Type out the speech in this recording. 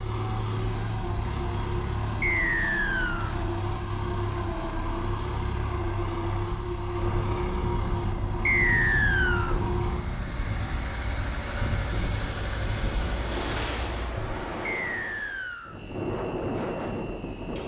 (no speech)